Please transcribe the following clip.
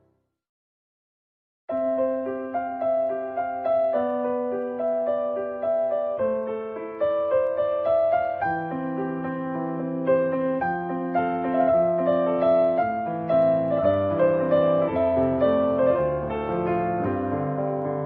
(no speech)